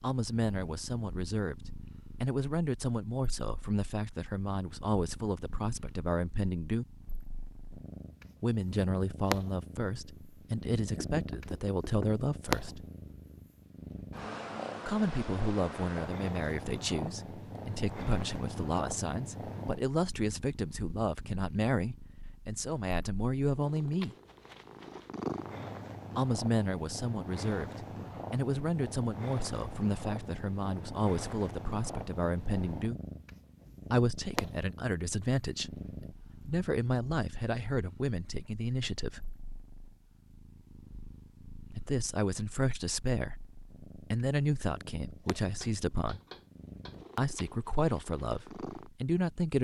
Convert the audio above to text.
Alma's manner was somewhat reserved, and it was rendered somewhat more so from the fact that her mind was always full of the prospect of our impending doom. Women generally fall in love first, and it is expected that they will tell their love first. Common people who love one another may marry if they choose, and take the punishment which the law assigns, but illustrious victims who love cannot marry, and so, my Aunt Amor, you have only me. Alma's manner was somewhat reserved, and it was rendered somewhat more so from the fact that her mind was always full of the prospect of our impending doom. I was taken at an utter disadvantage. Never in my life had I heard of women taking the initiative. At this I was in fresh despair, and then a new thought came, which I seized upon. I seek requital for love, and do not think it